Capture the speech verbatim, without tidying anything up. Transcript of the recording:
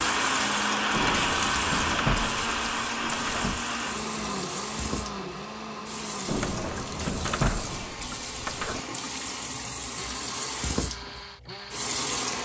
(no speech)